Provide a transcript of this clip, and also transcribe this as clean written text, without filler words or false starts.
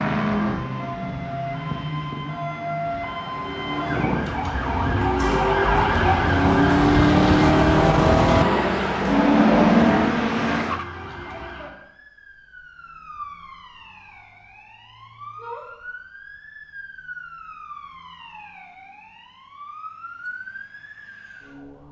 (no speech)